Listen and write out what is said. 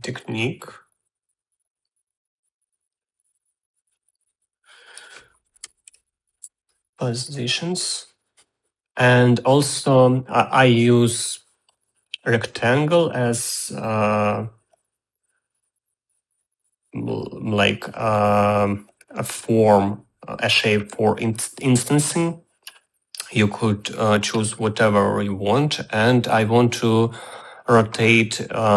technique. Positions. And also I use rectangle as like a form, a shape for instancing. You could choose whatever you want, and I want to rotate